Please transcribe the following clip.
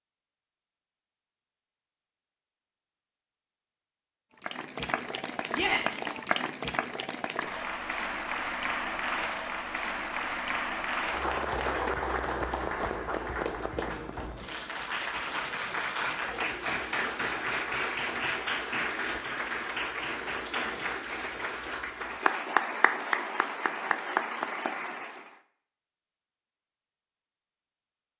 Yes.